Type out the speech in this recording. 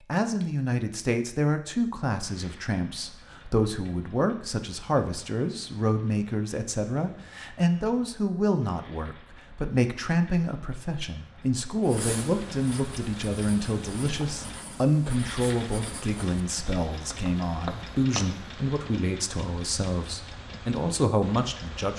As in the United States, there are two classes of tramps: those who would work, such as harvesters, road makers, etc., and those who will not work, but make tramping a profession. In school, they looked and looked at each other until delicious, uncontrollable giggling spells came on. Illusion and what relates to ourselves, and also how much we judge